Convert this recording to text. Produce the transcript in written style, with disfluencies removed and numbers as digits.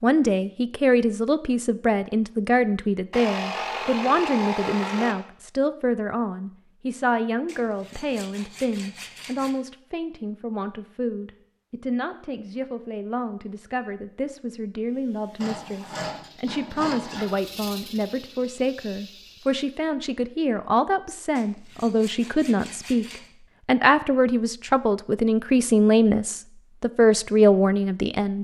One day he carried his little piece of bread into the garden to eat it there, but wandering with it in his mouth still further on, he saw a young girl, pale and thin, and almost fainting for want of food. It did not take Giroflée long to discover that this was her dearly loved mistress, and she promised the White Fawn never to forsake her, for she found she could hear all that was said, although she could not speak. And afterward he was troubled with an increasing lameness, the first real warning of the end.